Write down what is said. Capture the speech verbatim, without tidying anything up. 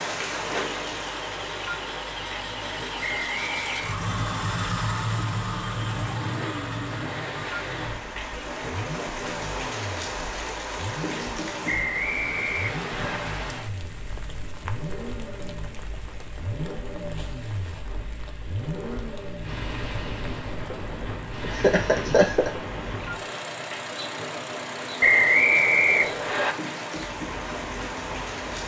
(no speech)